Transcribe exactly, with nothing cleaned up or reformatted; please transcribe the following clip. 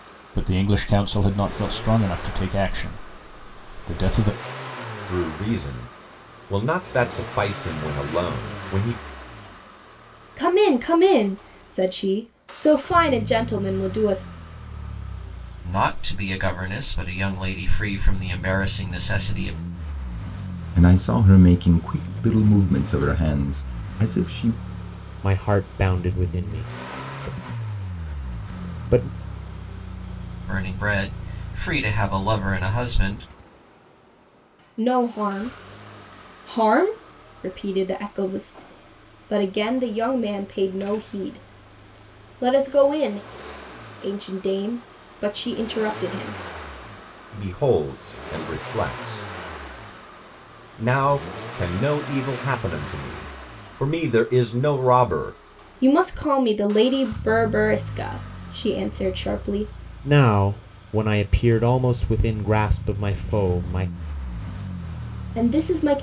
But the English council had not felt strong enough to take action. The death of the... Through reason. Will not that suffice him when alone, when he... Come in, come in, said she. So fine a gentleman will do us... Not to be a governess, but a young lady free from the embarrassing necessity of... And I saw her making quick little movements of her hands, as if she... My heart bounded within me. But... Burning bread, free to have a lover and a husband. No harm. Harm? Repeated the echoes. But again the young man paid no heed. Let us go in, ancient dame. But she interrupted him. He beholds and reflects. Now can no evil happen unto me. For me there is no robber. You must call me the Lady Berberisca, she answered sharply. Now, when I appeared almost within grasp of my foe, my... And this is my